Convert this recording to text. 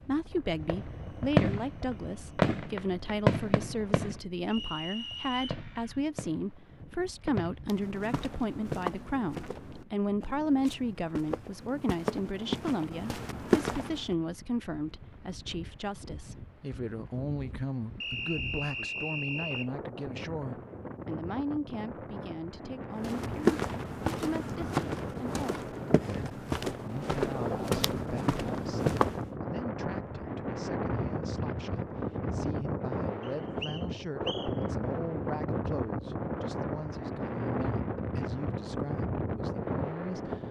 Matthew Begbie, later, like Douglas, given a title for his services to the Empire, had, as we have seen, first come out under direct appointment by the Crown, and when parliamentary government was organized in British Columbia, his position was confirmed as Chief Justice. If it'd only come a good black stormy night and I could get ashore. And the mining camp began to take on an appearance domesticity and health. Then tracked him to a second-hand slop shop and see him buy a red flannel shirt and some old ragged clothes, just the ones he's got on now, as you've described, was the